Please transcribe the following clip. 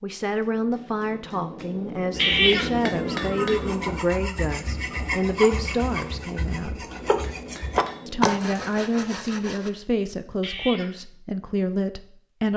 We sat around the fire talking as the blue shadows faded into gray dusk and the big stars came out. Time that either had seen the other's face at close quarters and clear lit, and